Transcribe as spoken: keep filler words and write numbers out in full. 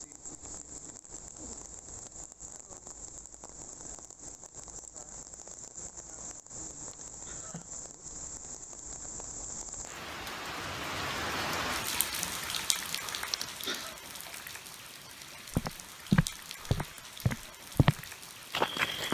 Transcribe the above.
(no speech)